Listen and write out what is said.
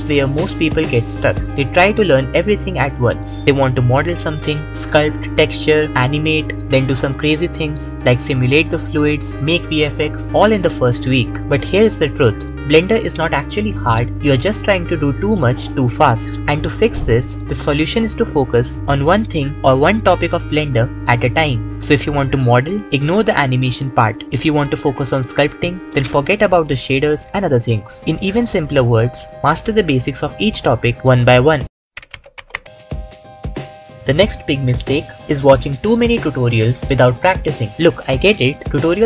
where most people get stuck. They try to learn everything at once. They want to model something, sculpt, texture, animate, then do some crazy things like simulate the fluids, make VFX, all in the first week. But here's the truth. Blender is not actually hard, you are just trying to do too much too fast. And to fix this, the solution is to focus on one thing or one topic of Blender at a time. So if you want to model, ignore the animation part. If you want to focus on sculpting, then forget about the shaders and other things. In even simpler words, master the basics of each topic one by one. The next big mistake is watching too many tutorials without practicing. Look, I get it, tutorials